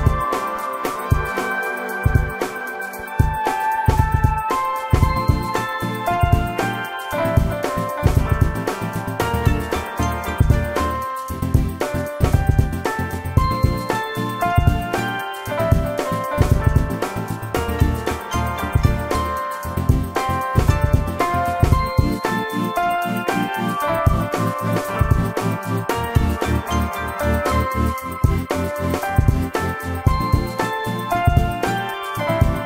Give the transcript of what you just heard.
(no speech)